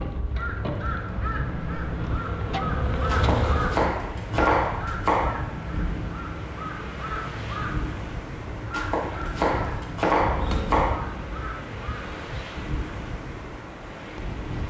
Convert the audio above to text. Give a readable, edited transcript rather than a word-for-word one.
(no speech)